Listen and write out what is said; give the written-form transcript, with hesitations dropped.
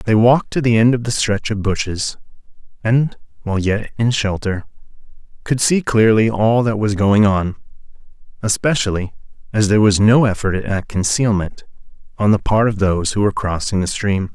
They walked to the end of the stretch of bushes, and, while yet in shelter, could see clearly all that was going on, especially as there was no effort at concealment on the part of those who were crossing the stream.